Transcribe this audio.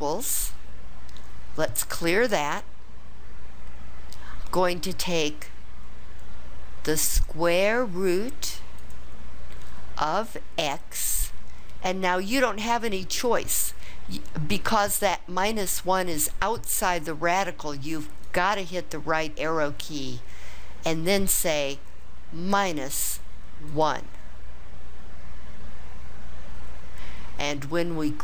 equals. Let's clear that. I'm going to take the square root of x, and now you don't have any choice. Because that -1 is outside the radical, you've got to hit the right arrow key and then say -1. And when we